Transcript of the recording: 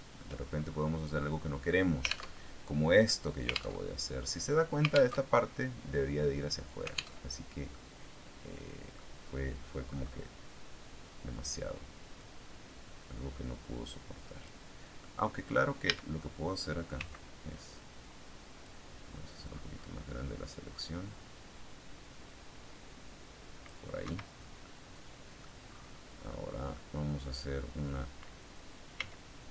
De repente podemos hacer algo que no queremos, como esto que yo acabo de hacer. Si se da cuenta, esta parte debería de ir hacia afuera, así que fue como que demasiado, algo que no pudo soportar. Aunque claro que lo que puedo hacer acá es, vamos a hacer un poquito más grande la selección, por ahí. Ahora vamos a hacer una